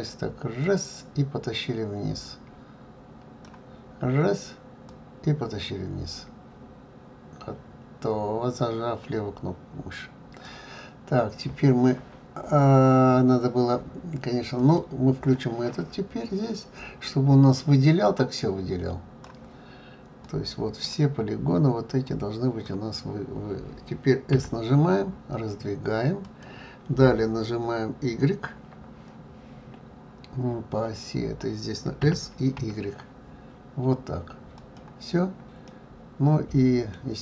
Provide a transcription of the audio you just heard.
Так, раз, и потащили вниз. Раз, и потащили вниз. Готово, зажав левую кнопку мыши. Так, теперь мы... надо было, конечно, ну, мы включим этот теперь здесь, чтобы он нас выделял, так все выделял. То есть вот все полигоны вот эти должны быть у нас. Теперь S нажимаем, раздвигаем. Далее нажимаем Y. По оси это здесь на S и Y. Вот так. Все. Ну и